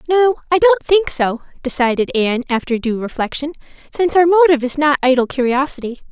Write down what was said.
No, I don't think so, decided Anne after due reflection, since our motive is not idle curiosity.